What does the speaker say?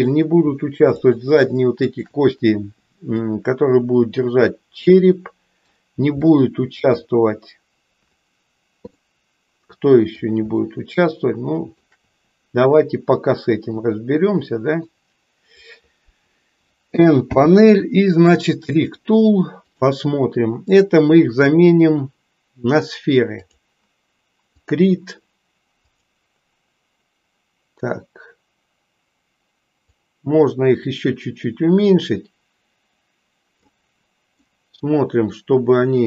Не будут участвовать задние вот эти кости, которые будут держать череп. Не будет участвовать. Кто еще не будет участвовать? Ну, давайте пока с этим разберемся, да. N-панель и, значит, Rig Tool. Посмотрим. Это мы их заменим на сферы. Крит. Так. Можно их еще чуть-чуть уменьшить. Смотрим, чтобы они